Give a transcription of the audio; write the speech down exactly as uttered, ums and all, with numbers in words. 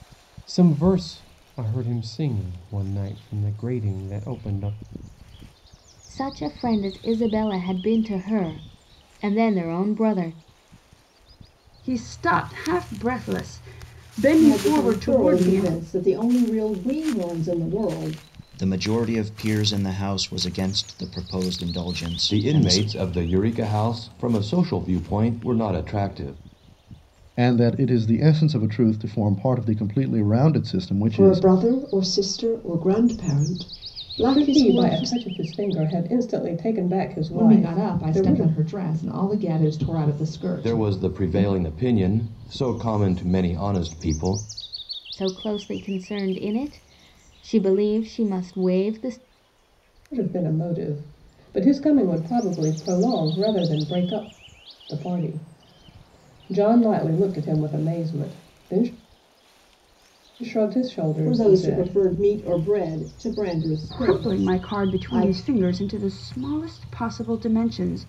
Some verse I heard him singing one night from the grating that opened up. Such a friend as Isabella had been to her, and then their own brother. He stopped, half breathless, bending forward toward me. That the only real greenhorns in the world. The majority of peers in the House was against the proposed indulgence. The inmates of the Eureka House, from a social viewpoint, were not attractive. And that it is the essence of a truth to form part of the completely rounded system, which For is... For a brother or sister or grandparent, Black he, by a touch of his finger, had instantly taken back his wife. When we got up, I stepped on her dress, and all the gathers tore out of the skirt. There was the prevailing opinion, so common to many honest people. So closely concerned in it, she believed she must waive the... Would have been a motive, but his coming would probably prolong rather than break up the party. John Knightley looked at him with amazement, then he shrugged his shoulders. For those who preferred meat or bread to Brander's steak. Crippling my card between I... his fingers into the smallest possible dimensions,